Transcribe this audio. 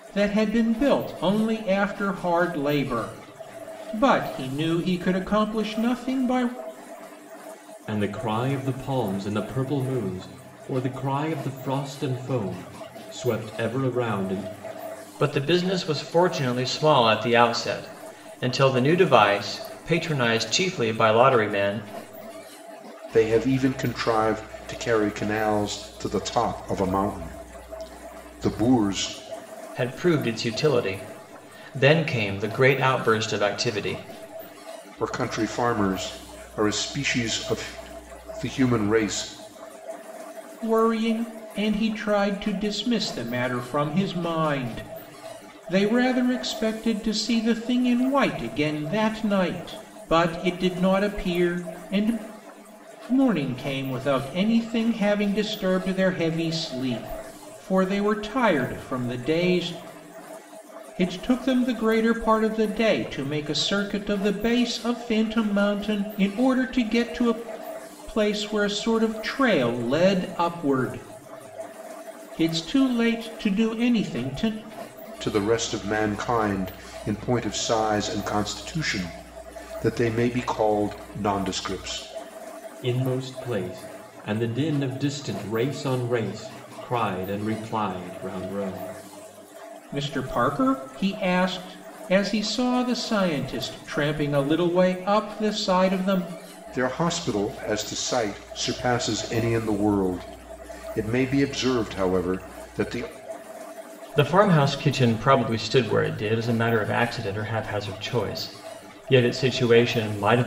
that had been built only after hard labor. But he knew he could accomplish nothing by... And the cry of the palms and the purple moons, or the cry of the frost and foam, swept ever around and... But the business was fortunately small at the outset, until the new device, patronized chiefly by lottery men... They have even contrived to carry canals to the top of a mountain. The Boers had proved its utility. Then came the great outburst of activity. For country farmers are a species of the human race. Worrying, and he tried to dismiss the matter from his mind. They rather expected to see the thing in white again that night, but it did not appear, and morning came without anything having disturbed their heavy sleep, for they were tired from the days. It took them the greater part of the day to make a circuit of the base of Phantom Mountain in order to get to a place where a sort of trail led upward. It's too late to do anything to the rest of mankind in point of size and constitution, that they may be called nondescripts. Inmost place, and the din of distant race on race cried and replied round Rome. Mr. Parker? He asked, as he saw the scientist tramping a little way up the side of them. Their hospital, as to site, surpasses any in the world. It may be observed, however, that the farmhouse kitchen probably stood where it did as a matter of accident or haphazard choice, yet its situation might have